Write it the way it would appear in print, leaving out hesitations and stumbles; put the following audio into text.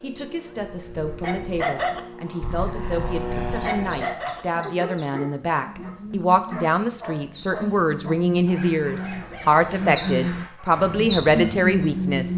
He took his stethoscope from the table, and he felt as though he had picked up a knife to stab the other man in the back. He walked down the street, certain words ringing in his ears. Heart affected, probably hereditary weakness.